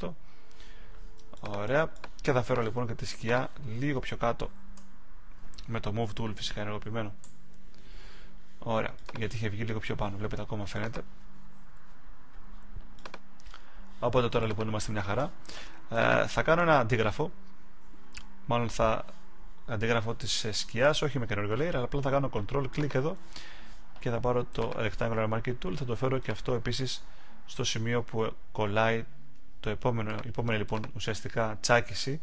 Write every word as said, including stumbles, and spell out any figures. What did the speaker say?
αυτό. Ωραία. Και θα φέρω λοιπόν και τη σκιά λίγο πιο κάτω με το Move Tool φυσικά ενεργοποιημένο. Ωραία, γιατί είχε βγει λίγο πιο πάνω, βλέπετε ακόμα φαίνεται. Οπότε τώρα λοιπόν είμαστε μια χαρά. ε, Θα κάνω ένα αντίγραφο. Μάλλον θα αντίγραφο της σκιάς, όχι με καινούργιο layer, αλλά απλά θα κάνω control click εδώ και θα πάρω το rectangular marquee tool, θα το φέρω και αυτό επίσης στο σημείο που κολλάει το επόμενο, επόμενη λοιπόν ουσιαστικά τσάκιση